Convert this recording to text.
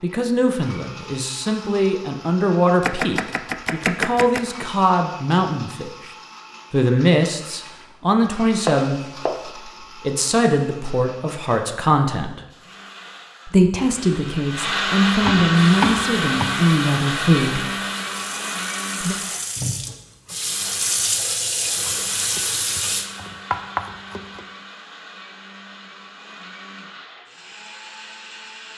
Because Newfoundland is simply an underwater peak, we can call these cod mountain fish. Through the mists, on the 27th, it sighted the port of Heart's Content. They tested the kegs and found them nicer than any other food.